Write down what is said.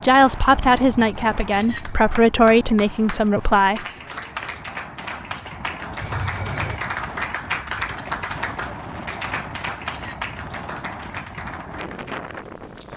Giles popped out his nightcap again, preparatory to making some reply.